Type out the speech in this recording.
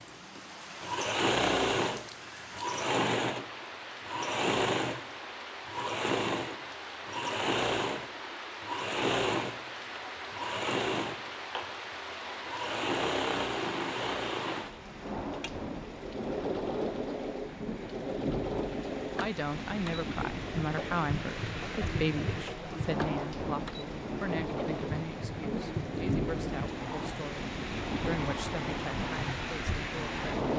I don't. I never cry, no matter how I'm hurt. It's babyish," said Nan, loftily, before Nan could think of any excuse. Daisy burst out with the whole story, during which Stumpy tried to hide his face in a pillow.